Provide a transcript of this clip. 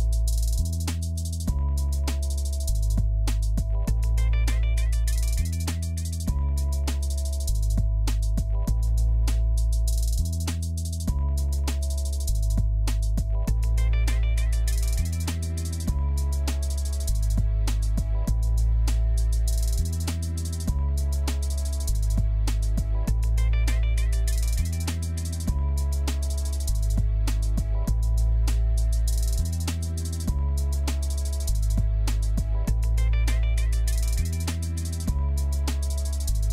(no speech)